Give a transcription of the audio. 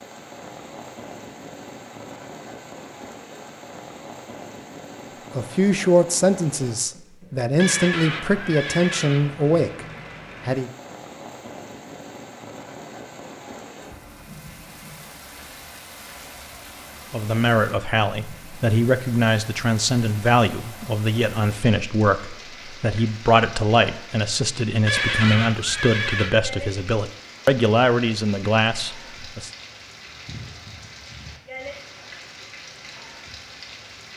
A few short sentences that instantly prick the attention awake. Hetty. Of the merit of Halley, that he recognized the transcendent value of the yet unfinished work, that he brought it to light and assisted in its becoming understood to the best of his ability. Irregularities in the glass,